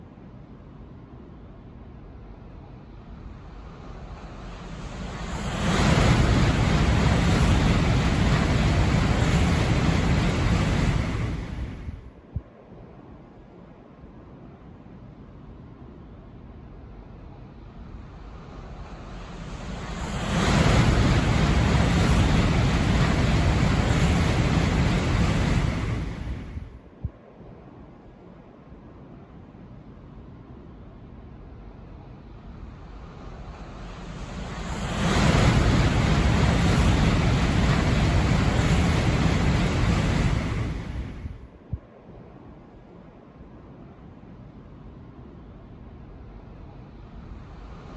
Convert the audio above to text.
(no speech)